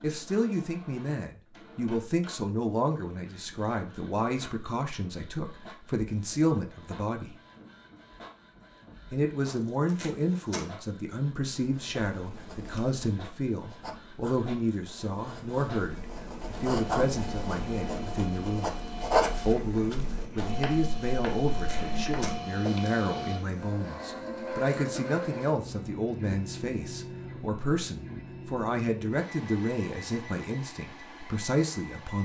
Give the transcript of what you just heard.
If still you think me mad, you will think so no longer when I describe the wise precautions I took for the concealment of the body. And it was the mournful influence of the unperceived shadow that caused him to feel, although he neither saw nor heard, to feel the presence of my head within the room, full blue, with a hideous veil over it that chilled the very marrow in my bones. But I could see nothing else of the old man's face or person, for I had directed the ray as if by instinct precisely upon